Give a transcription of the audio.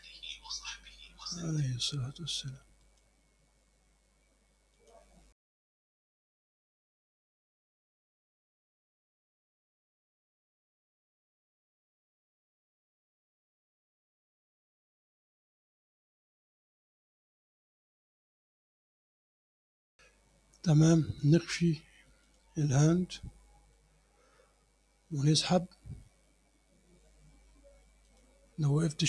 عليه الصلاة والسلام. تمام. نخفي الهاند ونسحب. لو وقفت